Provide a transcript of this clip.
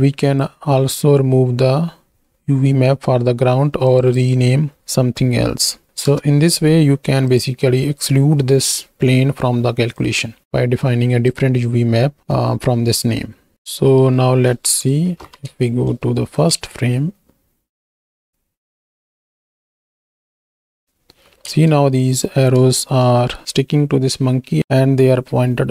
We can also remove the UV map for the ground or rename something else. So in this way you can basically exclude this plane from the calculation by defining a different UV map from this name. So now let's see, if we go to the first frame, see now these arrows are sticking to this monkey and they are pointed